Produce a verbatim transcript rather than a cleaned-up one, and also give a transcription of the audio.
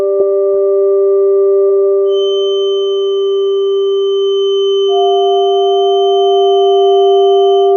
(no speech)